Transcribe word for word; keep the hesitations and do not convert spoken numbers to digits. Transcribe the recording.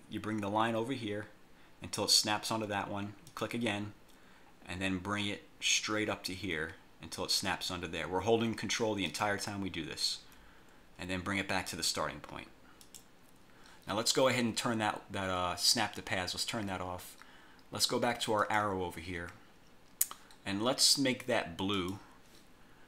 you bring the line over here until it snaps onto that one, click again, and then bring it straight up to here until it snaps onto there. We're holding control the entire time we do this. And then bring it back to the starting point. Now let's go ahead and turn that, that uh, snap to paths, let's turn that off. Let's go back to our arrow over here. And let's make that blue.